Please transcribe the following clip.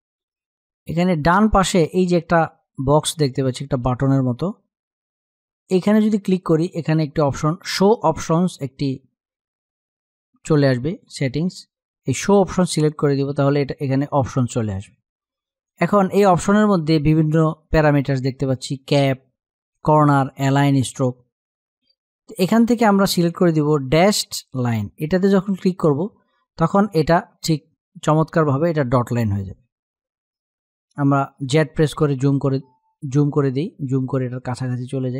এখানে ডান পাশে এই যে একটা বক্স দেখতে পাচ্ছি, একটা বাটনের মতো, এখানে যদি ক্লিক করি এখানে একটি অপশন শো অপশনস একটি চলে আসবে সেটিংস। এই শো অপশন সিলেক্ট করে দিব, তাহলে এটা এখানে অপশন চলে আসবে। এখন এই অপশনের মধ্যে বিভিন্ন প্যারামিটার্স দেখতে পাচ্ছি, ক্যাপ, কর্নার, অ্যালাইন, স্ট্রোক। এখান থেকে আমরা সিলেক্ট করে দিব ড্যাশড লাইন। এটাতে যখন ক্লিক করব তখন এটা ঠিক চমৎকারভাবে এটা ডট লাইন হয়ে যাবে। আমরা জেড প্রেস করে জুম করে দিই, জুম করে এটার কাছাকাছি চলে যাই।